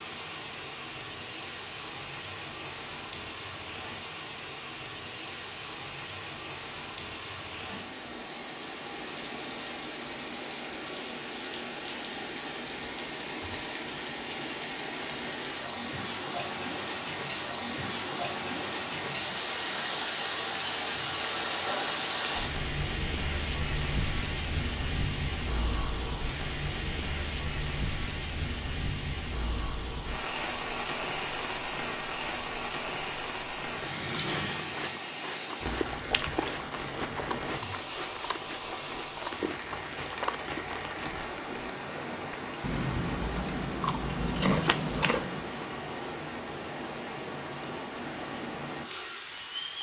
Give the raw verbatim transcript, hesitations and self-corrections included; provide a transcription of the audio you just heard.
(no speech)